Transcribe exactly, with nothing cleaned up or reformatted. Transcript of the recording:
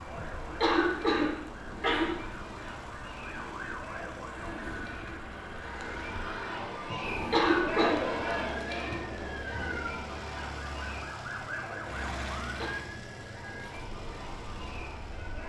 (no speech)